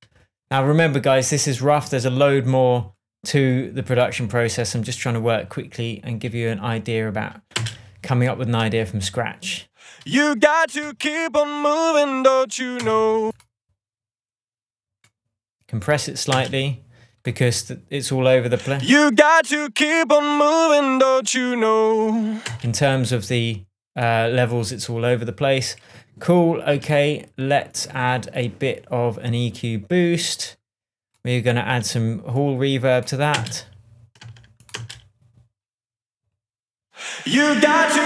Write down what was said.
Now remember guys, this is rough. There's a load more to the production process. I'm just trying to work quickly and give you an idea about coming up with an idea from scratch. You got to keep on moving, don't you know? Compress it slightly because it's all over the place. You got to keep on moving, don't you know? In terms of the levels, it's all over the place. Cool, okay, let's add a bit of an EQ boost. We're going to add some hall reverb to that. You got to